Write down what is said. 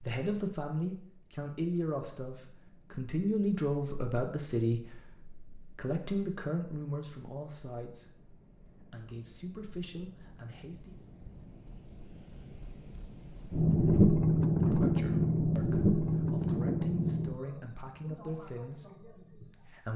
The head of the family, Count Ilya Rostov, continually drove about the city, collecting the current rumors from all sides, and gave superficial and hasty departure of directing, storing, and packing up their films.